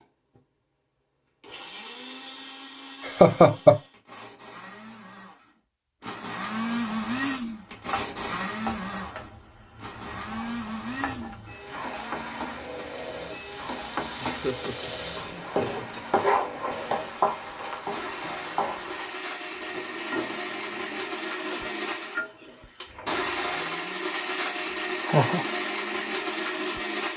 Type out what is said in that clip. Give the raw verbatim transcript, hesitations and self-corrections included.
(no speech)